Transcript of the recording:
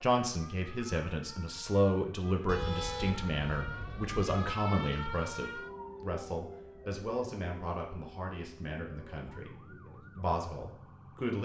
Johnson gave his evidence in a slow, deliberate, and distinct manner, which was uncommonly impressive. Russell, as well as a man brought up in the heartiest manner in the country. Boswell, who had